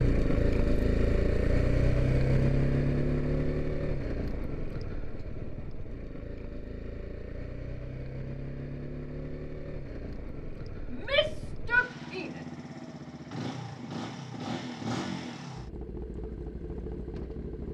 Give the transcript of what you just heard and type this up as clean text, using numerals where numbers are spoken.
(no speech)